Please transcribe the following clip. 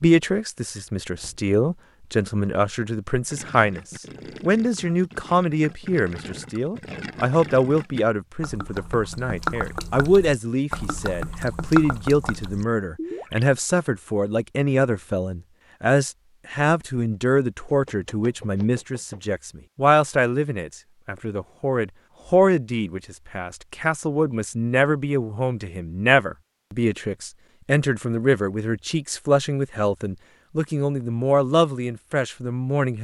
Beatrix, this is Mr. Steele, gentleman usher to the Prince's Highness. When does your new comedy appear, Mr. Steele? I hope thou wilt be out of prison for the first night, Harry. I would as lief, he said, have pleaded guilty to the murder, and have suffered for it like any other felon, as have to endure the torture to which my mistress subjects me. Whilst I live in it, after the horrid deed which has passed, Castlewood must never be a home to him, never. Beatrix entered from the river with her cheeks flushing with health and looking only the more lovely and fresh for the morning